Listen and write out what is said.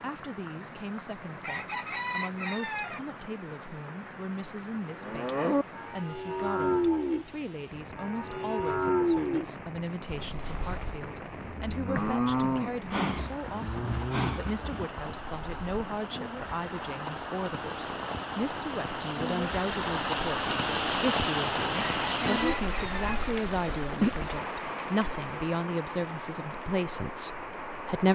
After these came a second set, among the most come at table of whom were Mrs and Miss Bates, and Mrs Goddard, 3 ladies almost always at the service of an invitation from Hartfield, and who were fetched and carried home so often, that Mr Woodhouse thought it no hardship for either James or the horses. Mr Weston would undoubtedly support, if he were here, but he thinks exactly as I do on the subject. Nothing beyond the observances of complaisance had never